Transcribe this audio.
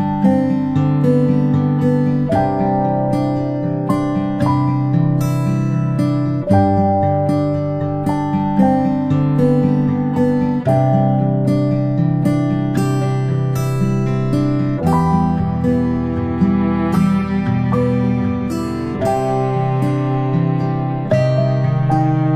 (no speech)